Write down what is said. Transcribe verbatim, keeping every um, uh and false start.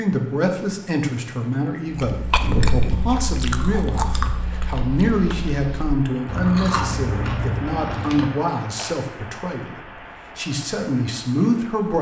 The breathless interest her manner evoked, or possibly realizing how nearly she had come to an unnecessary if not unwise self-betrayal, she suddenly smoothed her brow